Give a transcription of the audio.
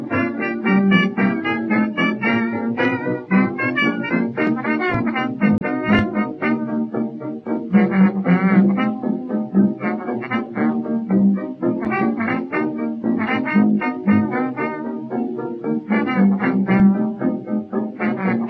(no speech)